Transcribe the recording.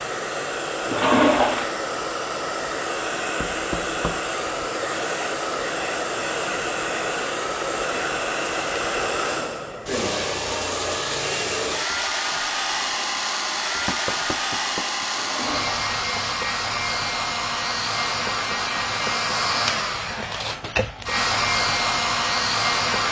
(no speech)